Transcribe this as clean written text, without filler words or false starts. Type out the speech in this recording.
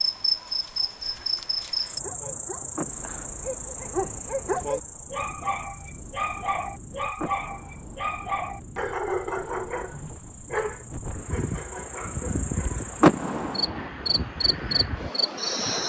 (no speech)